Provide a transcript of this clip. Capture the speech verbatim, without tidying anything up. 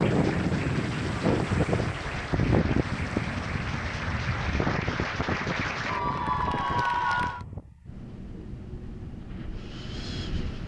(no speech)